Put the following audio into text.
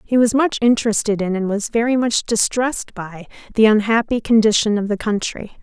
He was much interested in and was very much distressed by the unhappy condition of the country.